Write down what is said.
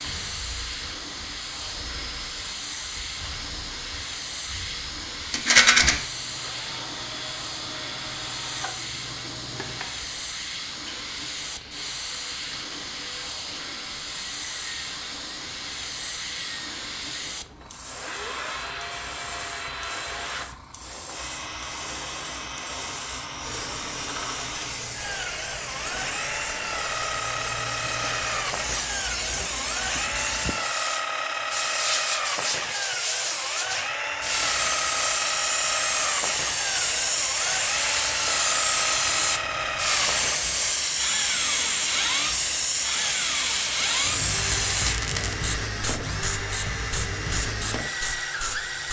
(no speech)